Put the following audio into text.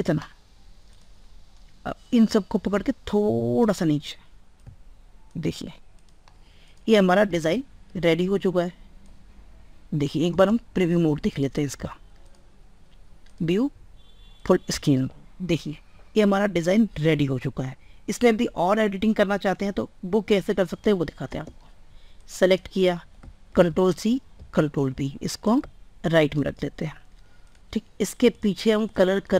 इतना, अब इन सबको पकड़ के थोड़ा सा नीचे, देखिए ये हमारा डिज़ाइन रेडी हो चुका है। देखिए एक बार हम प्रीव्यू मोड देख लेते हैं इसका, व्यू फुल स्क्रीन। देखिए ये हमारा डिज़ाइन रेडी हो चुका है। इसमें यदि और एडिटिंग करना चाहते हैं तो वो कैसे कर सकते हैं वो दिखाते हैं आपको। सेलेक्ट किया, Ctrl+C Ctrl+V, इसको हम राइट में रख देते हैं। ठीक, इसके पीछे हम कलर कर